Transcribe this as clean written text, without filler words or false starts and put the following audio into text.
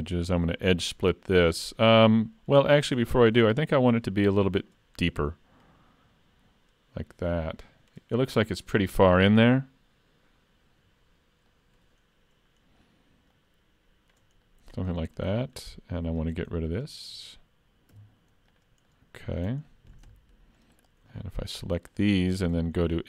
I'm going to edge split this. Well, actually, before I do, I think I want it to be a little bit deeper. Like that. It looks like it's pretty far in there. Something like that. And I want to get rid of this. Okay. And if I select these and then go to